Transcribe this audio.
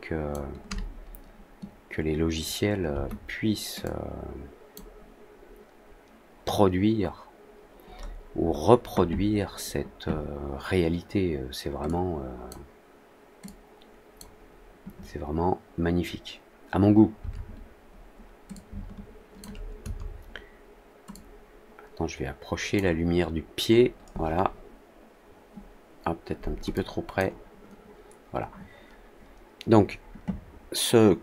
que les logiciels puissent produire ou reproduire cette réalité. C'est vraiment magnifique, à mon goût. Attends, je vais approcher la lumière du pied, voilà. Ah, peut-être un petit peu trop près. Voilà. Donc, ce